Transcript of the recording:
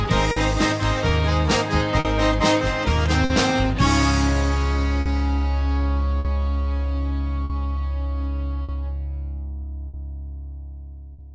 (no speech)